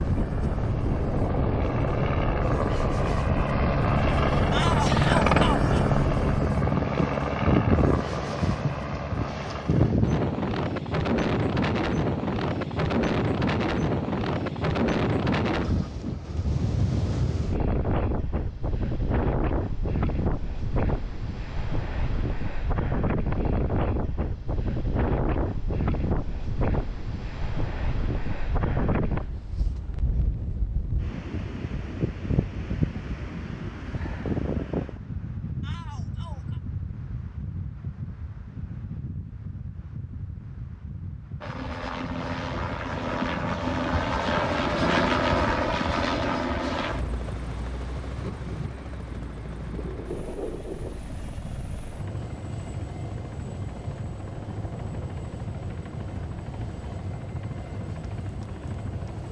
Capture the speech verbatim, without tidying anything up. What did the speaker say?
(no speech)